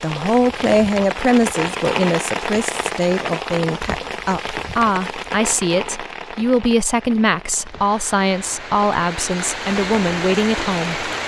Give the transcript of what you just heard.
The whole Clayhanger premises were in a suppressed state of being packed up. Ah, I see it. You will be a second Max, all science, all absence, and a woman waiting at home.